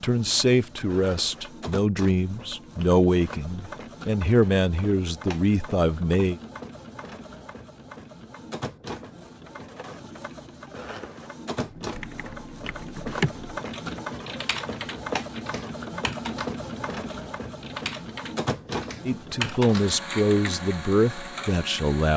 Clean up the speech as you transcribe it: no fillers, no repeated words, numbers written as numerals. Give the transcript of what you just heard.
turns safe to rest, no dreams, no waking, and here, man, here's the wreath I've made. To fullness grows the birth that shall last.